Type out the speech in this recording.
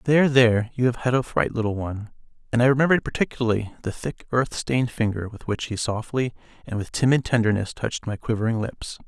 There, you have hit it right, little one. And I remembered particularly the thick earth-stained finger with which he softly and with timid tenderness touched my quivering lips.